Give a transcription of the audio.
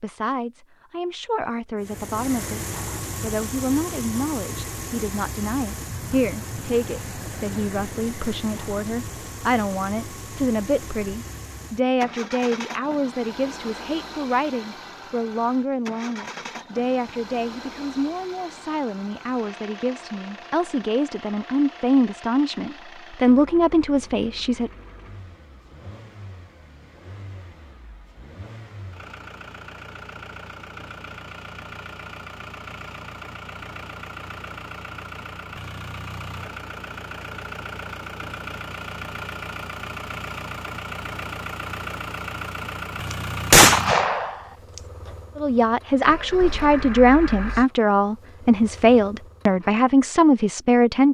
Besides, I am sure Arthur is at the bottom of this, for though he will not acknowledge, he does not deny it. Here, take it, said he roughly, pushing it toward her. I don't want it. 'Tisn't a bit pretty. Day after day, the hours that he gives to his hateful writing grow longer and longer. Day after day, he becomes more and more silent in the hours that he gives to me. Elsie gazed at them in unfeigned astonishment. Then looking up into his face, she said, little yacht has actually tried to drown him after all, and has failed by having some of his spare attention.